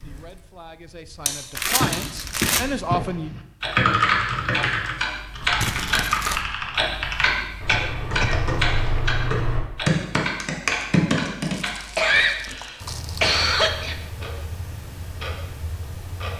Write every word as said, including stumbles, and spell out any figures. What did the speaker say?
The red flag is a sign of defiance and is often